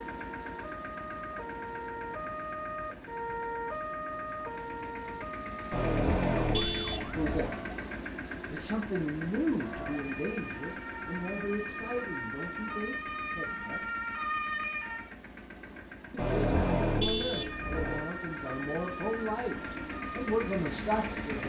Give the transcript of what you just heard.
It's something new to be in danger and rather exciting, don't you think? The mountains are more pro-life, and we're gonna stop for